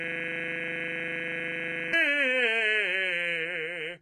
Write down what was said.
(no speech)